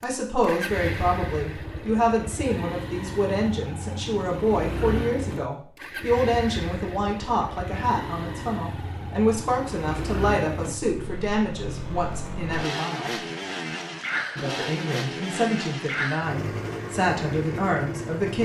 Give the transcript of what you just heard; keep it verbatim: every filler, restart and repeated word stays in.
I suppose, very probably, you haven't seen one of these wood engines since you were a boy forty years ago. The old engine with a wide top like a hat on its funnel, and with sparks enough to light up a suit for damages once in every mile. Doctor England, in seventeen fifty-nine, sat under the arms of the king.